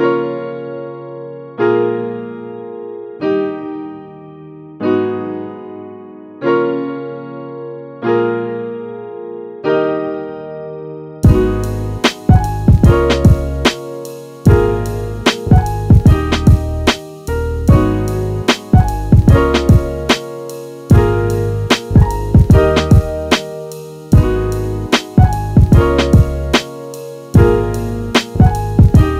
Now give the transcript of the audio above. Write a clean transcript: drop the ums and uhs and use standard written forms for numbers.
(no speech)